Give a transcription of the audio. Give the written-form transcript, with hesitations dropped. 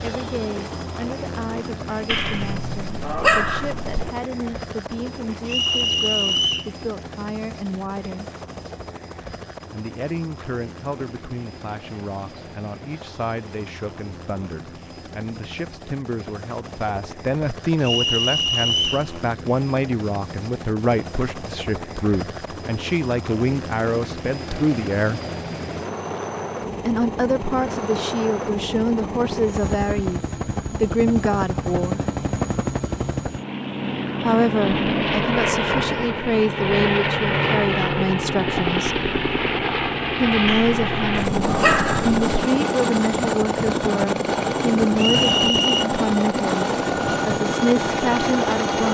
Every day, under the eyes of Argus the master, the ship that had in it the beam from Zeus's grove was built higher and wider. And the eddying current held her between clashing rocks, and on each side they shook and thundered, and the ship's timbers were held fast. Then Athena with her left hand thrust back one mighty rock, and with her right pushed the ship through, and she like a winged arrow sped through the air. And on other parts of the shield were shown the horses of Ares, the grim god of war. However, I cannot sufficiently praise the way in which you have carried out my instructions. Came the noise of hammering. From the street where the metal workers were came the noise of beating upon metals, as the smiths fashioned out of bronze